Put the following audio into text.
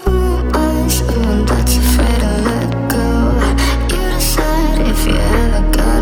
(no speech)